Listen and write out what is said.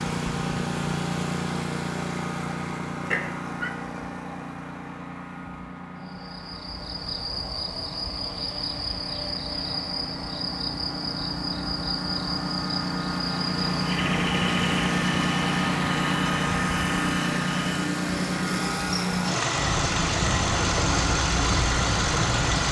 (no speech)